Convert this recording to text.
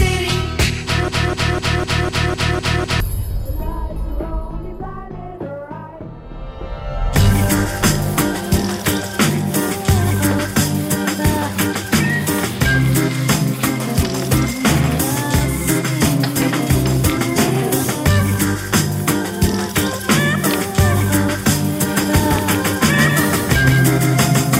(no speech)